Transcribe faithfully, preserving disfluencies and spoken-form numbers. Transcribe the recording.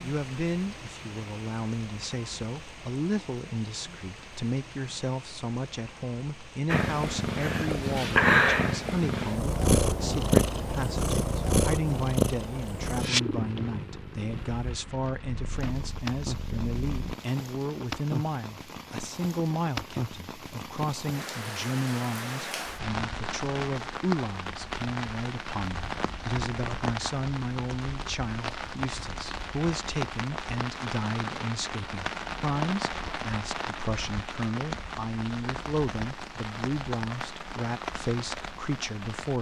You have been, if you will allow me to say so, a little indiscreet to make yourself so much at home in a house every wall of which is honeycombed with secret passages. Hiding by day and traveling by night, they had got as far into France as Neuilly, and were within a mile, a single mile, Captain, of crossing the German lines, and the patrol of Uhlans came right upon them. It is about my son, my only child, Eustace, who was taken and died in escaping. Crimes? Asked the Prussian colonel, eyeing with loathing the blue-bloused, rat-faced creature before